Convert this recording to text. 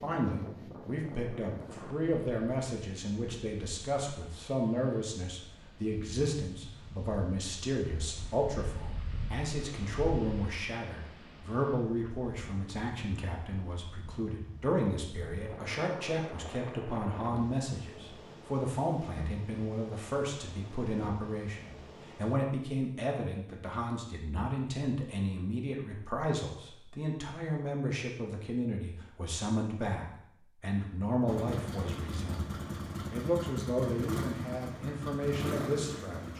Finally, we've picked up 3 of their messages in which they discuss with some nervousness the existence of our mysterious Ultraphone. As its control room was shattered, verbal reports from its action captain was precluded. During this period, a sharp check was kept upon Han messages, for the phone plant had been one of the first to be put in operation. And when it became evident that the Hans did not intend any immediate reprisals, the entire membership of the community was summoned back, and normal life was resumed. It looks as though they even have information of this strategy.